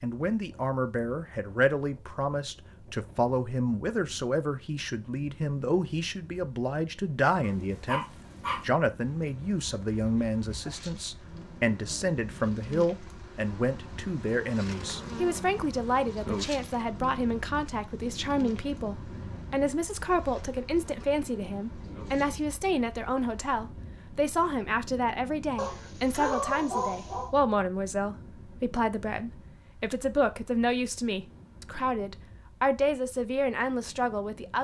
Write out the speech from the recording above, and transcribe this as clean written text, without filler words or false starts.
And when the armor-bearer had readily promised to follow him whithersoever he should lead him, though he should be obliged to die in the attempt, Jonathan made use of the young man's assistance, and descended from the hill, and went to their enemies. He was frankly delighted at the chance that had brought him in contact with these charming people, and as Mrs. Carbolt took an instant fancy to him, and as he was staying at their own hotel, they saw him after that every day, and several times a day. "Well, mademoiselle," replied the Breton, "if it's a book, it's of no use to me. It's crowded. Our days a severe and endless struggle with the